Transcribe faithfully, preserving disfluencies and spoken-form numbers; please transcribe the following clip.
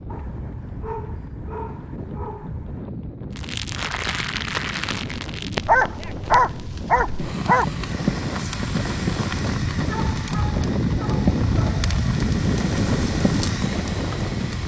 (no speech)